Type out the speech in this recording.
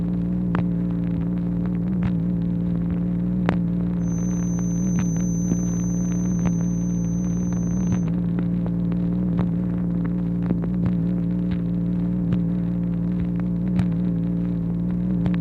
(no speech)